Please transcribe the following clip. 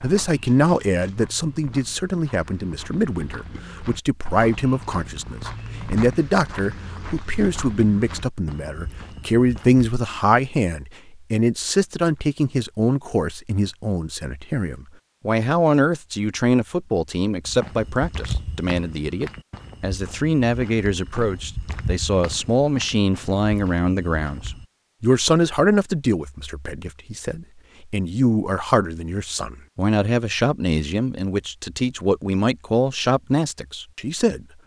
To this I can now add that something did certainly happen to Mr. Midwinter, which deprived him of consciousness, and that the doctor, who appears to have been mixed up in the matter, carried things with a high hand, and insisted on taking his own course in his own sanitarium. "Why, how on earth do you train a football team except by practice?" demanded the idiot. As the three navigators approached, they saw a small machine flying around the grounds. "Your son is hard enough to deal with, Mr. Pedgift," he said, "and you are harder than your son." "Why not have a shopnasium in which to teach what we might call shopnastics?" she said.